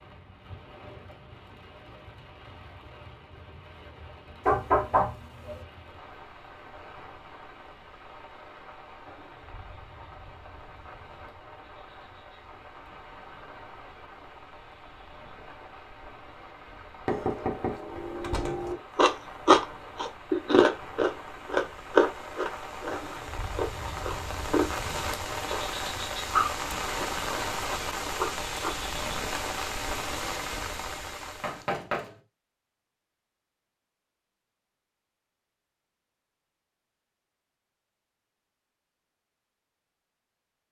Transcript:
(no speech)